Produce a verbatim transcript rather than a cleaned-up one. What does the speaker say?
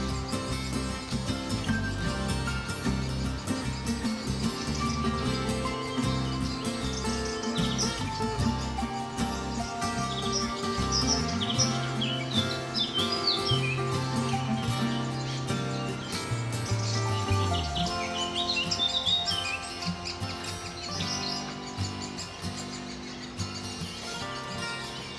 (no speech)